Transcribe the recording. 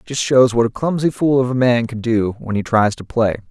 Just shows what a clumsy fool of a man can do when he tries to play.